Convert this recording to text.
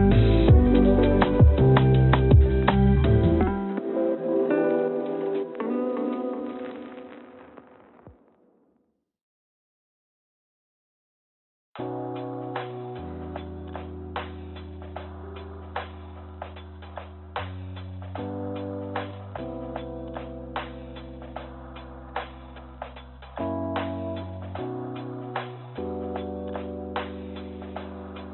(no speech)